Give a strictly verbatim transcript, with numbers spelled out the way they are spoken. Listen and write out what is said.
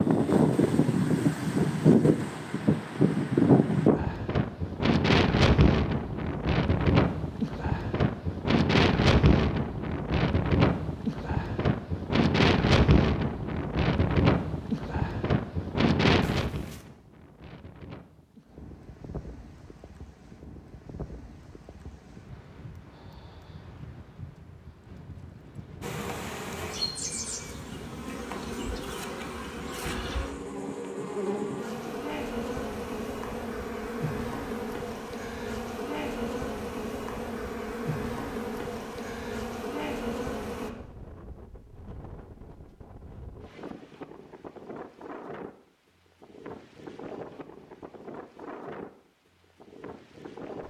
(no speech)